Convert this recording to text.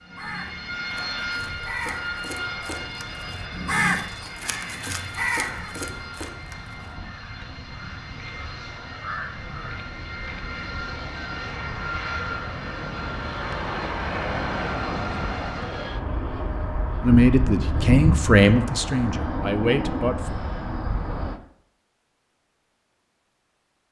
Animated the decaying frame of the stranger by weight but for